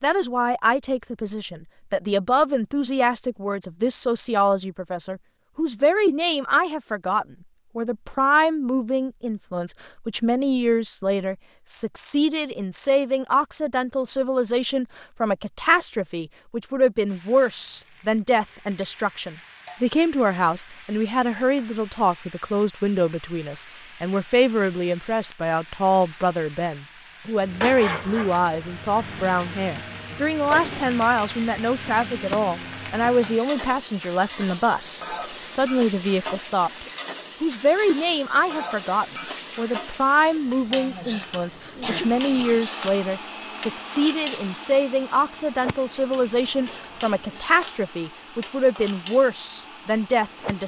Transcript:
That is why I take the position that the above enthusiastic words of this sociology professor, whose very name I have forgotten, were the prime moving influence which many years later succeeded in saving Occidental civilization from a catastrophe which would have been worse than death and destruction. They came to our house, and we had a hurried little talk with a closed window between us, and were favorably impressed by our tall brother Ben, who had very blue eyes and soft brown hair. During the last 10 miles we met no traffic at all, and I was the only passenger left in the bus. Suddenly the vehicle stopped, whose very name I have forgotten, were the prime moving influence which many years later succeeded in saving Occidental civilization from a catastrophe which would have been worse than death and destruction.